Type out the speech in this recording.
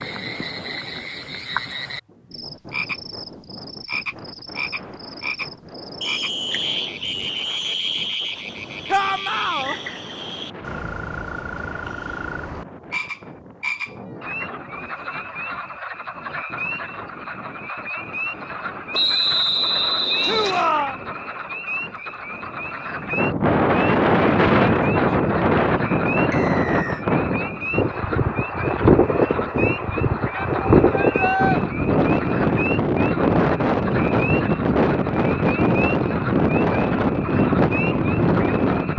Come on!